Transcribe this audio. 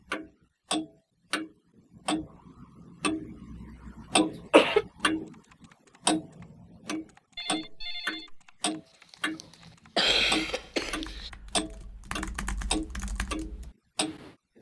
(no speech)